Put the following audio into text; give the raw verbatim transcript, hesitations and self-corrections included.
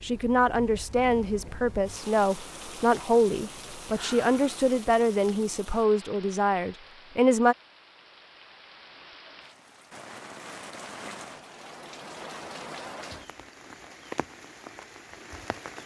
She could not understand his purpose, no, not wholly, but she understood it better than he supposed or desired, inasmuch